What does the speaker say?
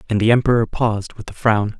And the Emperor paused with a frown.